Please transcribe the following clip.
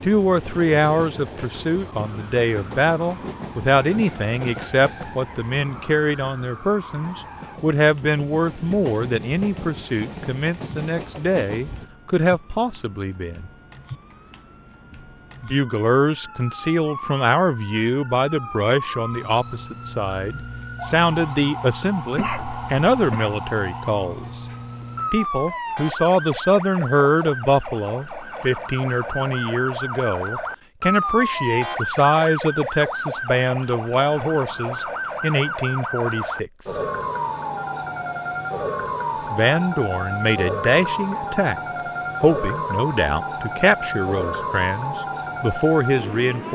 2 or 3 hours of pursuit on the day of battle, without anything except what the men carried on their persons, would have been worth more than any pursuit commenced the next day could have possibly been. Buglers, concealed from our view by the brush on the opposite side, sounded the "assembly" and other military calls. People who saw the southern herd of buffalo 15 or 20 years ago can appreciate the size of the Texas band of wild horses in 1846. Van Dorn made a dashing attack, hoping, no doubt, to capture Rosecrans before his reinforcements